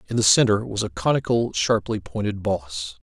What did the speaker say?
In the center was a conical, sharply pointed boss.